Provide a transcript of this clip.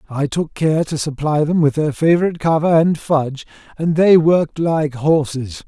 I took care to supply them with their favourite cover and fudge, and they worked like horses.